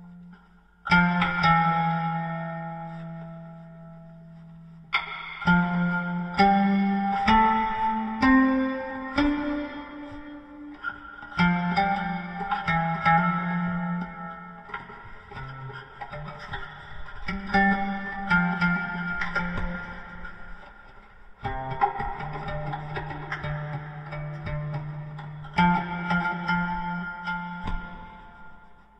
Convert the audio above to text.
(no speech)